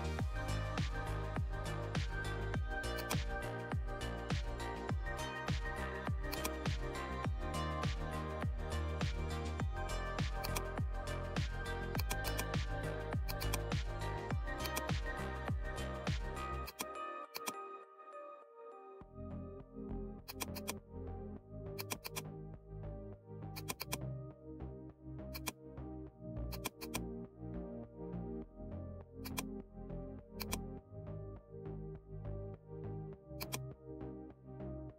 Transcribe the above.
(no speech)